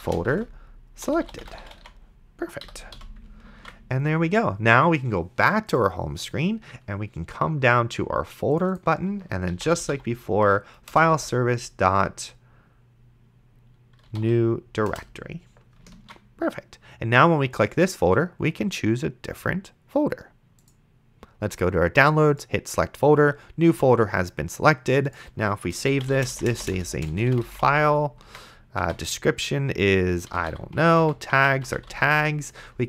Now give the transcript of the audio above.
folder selected. Perfect. And there we go. Now we can go back to our home screen and we can come down to our folder button, and then just like before, file service dot new directory. Perfect. And now when we click this folder, we can choose a different folder. Let's go to our downloads, hit select folder. New folder has been selected. Now if we save this, this is a new file. Description is, I don't know, tags are tags. We